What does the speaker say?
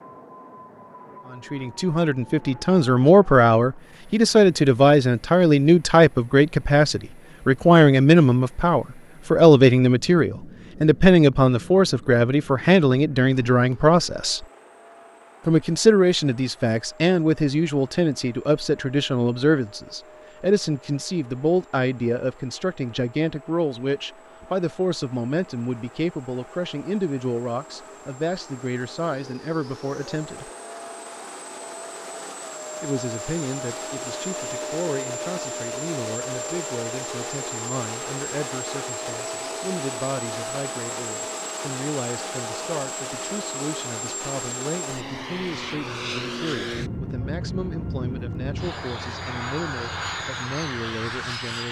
On treating 250 tons or more per hour, he decided to devise an entirely new type of great capacity, requiring a minimum of power for elevating the material, and depending upon the force of gravity for handling it during the drying process. From a consideration of these facts, and with his usual tendency to upset traditional observances, Edison conceived the bold idea of constructing gigantic rolls which, by the force of momentum, would be capable of crushing individual rocks of vastly greater size than ever before attempted. It was his opinion that it was cheaper to quarry and concentrate lean ore in a big road than to attempt to mine, under adverse circumstances, limited bodies of high-grade ore, and realized from the start that the true solution of this problem lay in the continuous treatment of the material, with the maximum employment of natural forces and a minimal of manual labor and generation.